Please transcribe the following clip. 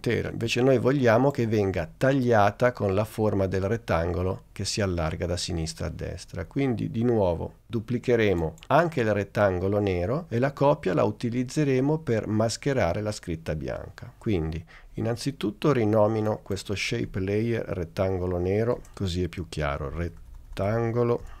Invece noi vogliamo che venga tagliata con la forma del rettangolo che si allarga da sinistra a destra. Quindi di nuovo duplicheremo anche il rettangolo nero e la copia la utilizzeremo per mascherare la scritta bianca. Quindi innanzitutto rinomino questo shape layer rettangolo nero, così è più chiaro, rettangolo